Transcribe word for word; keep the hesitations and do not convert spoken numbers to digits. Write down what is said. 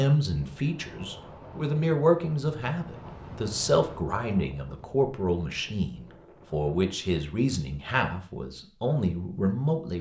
limbs and features were the mere workings of habit, the self-grinding of the corporal machine, for which his reasoning half was only remotely